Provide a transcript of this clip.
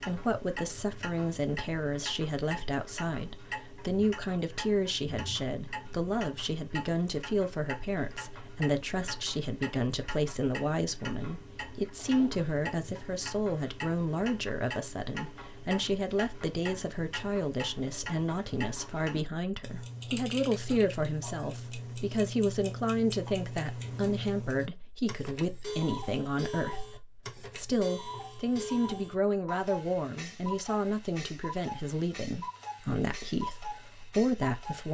And what with the sufferings and terrors she had left outside, the new kind of tears she had shed, the love she had begun to feel for her parents, and the trust she had begun to place in the wise woman, it seemed to her as if her soul had grown larger of a sudden, and she had left the days of her childishness and naughtiness far behind her. He had little fear for himself, because he was inclined to think that, unhampered, he could whip anything on earth. Still, things seemed to be growing rather warm, and he saw nothing to prevent his leaving, on that heath, or that with